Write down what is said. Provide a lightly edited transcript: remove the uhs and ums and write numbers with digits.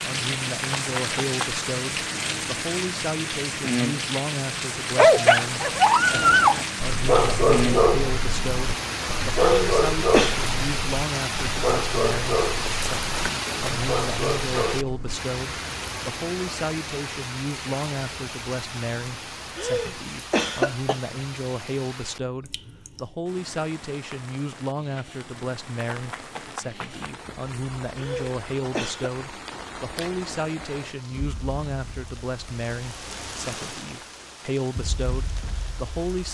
on whom the angel of hail bestowed the holy salutation used long after the blessed man, on whom the angel of hail bestowed the holy salutation used long after the blessed man, on whom the angel of hail bestowed the holy salutation used long after the blessed Mary, second Eve, on whom the angel of hail bestowed the holy salutation used long after the blessed Mary, second Eve, on whom the angel of hail bestowed the holy salutation used long after the blessed Mary, second Eve, hail bestowed the holy